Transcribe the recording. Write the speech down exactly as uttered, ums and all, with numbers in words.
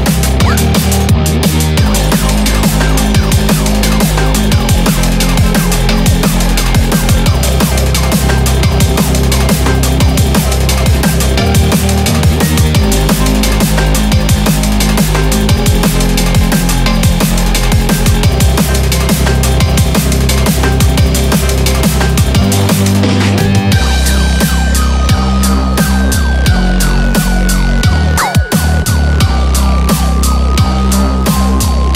(no speech)